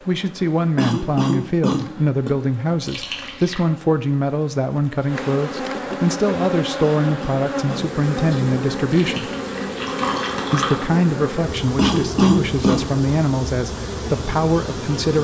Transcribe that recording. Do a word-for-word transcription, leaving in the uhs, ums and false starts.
We should see one man plowing a field, another building houses, this one forging metals, that one cutting clothes, and still others storing the products and superintending their distribution. Is the kind of reflection which distinguishes us from the animals as the power of consideration